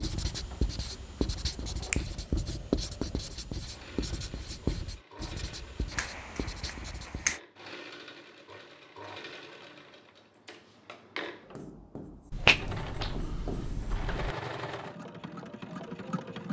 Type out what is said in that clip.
(no speech)